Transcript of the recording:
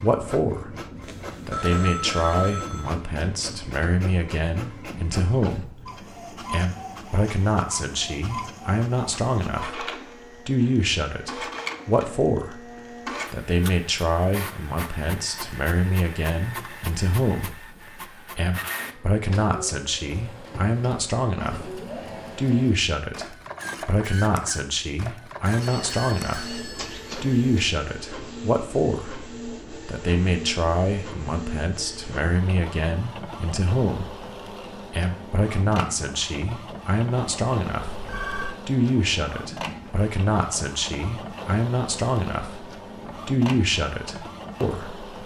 What for? That they may try a month hence to marry me again, and to whom? But I cannot, said she. I am not strong enough. Do you shut it. What for? That they may try a month hence to marry me again, and to whom? But I cannot, said she. I am not strong enough. Do you shut it. But I cannot, said she. I am not strong enough. Do you shut it. What for? That they may try a month hence to marry me again, and to whom? But I cannot, said she. I am not strong enough. Do you shut it. But I cannot, said she. I am not strong enough. Do you shut it. Or